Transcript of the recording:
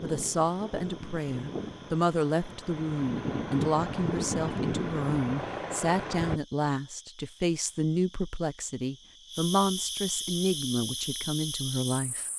With a sob and a prayer, the mother left the room, and locking herself into her own, sat down at last to face the new perplexity, the monstrous enigma which had come into her life.